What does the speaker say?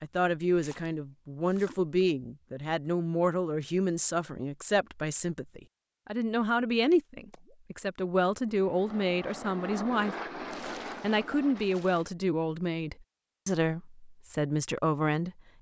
I thought of you as a kind of wonderful being that had no mortal or human suffering except by sympathy. I didn't know how to be anything except a well-to-do old maid or somebody's wife. And I couldn't be a well-to-do old maid. "Visitor," said Mr. Overend.